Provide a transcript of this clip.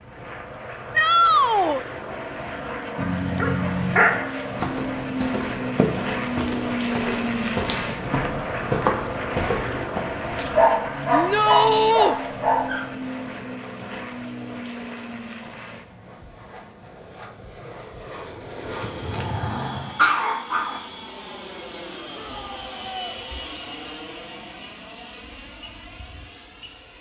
No! No!